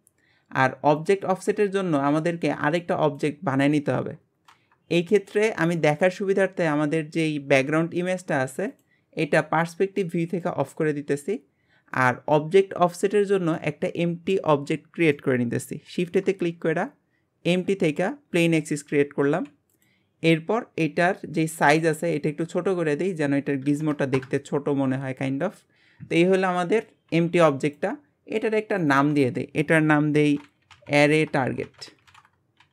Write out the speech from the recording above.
আর object অফসেটের জন্য আমাদেরকে আরেকটা অবজেক্ট বানিয়ে নিতে হবে। এই ক্ষেত্রে আমি দেখার সুবিধার্থে আমাদের যেই ব্যাকগ্রাউন্ড ইমেজটা আছে এটা পার্সপেক্টিভ ভিউ থেকে অফ করে দিতেছি, আর অবজেক্ট অফসেটের জন্য একটা এমটি অবজেক্ট ক্রিয়েট করে নিতেছি। শিফটেতে ক্লিক করে এমটি থেকে প্লেন অ্যাক্সিস ক্রিয়েট করলাম। এরপর এটার যে সাইজ আছে এটা একটু ছোট করে দিই যেন এটার গিজমোটা দেখতে ছোট মনে হয় কাইন্ড অফ। তো এই হলো আমাদের এমটি অবজেক্টটা। এটার একটা নাম দিয়ে দেই, এটার নাম দেই অ্যারে টার্গেট।